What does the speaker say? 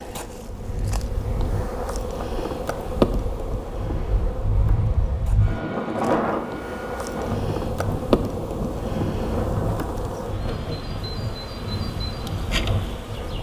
(no speech)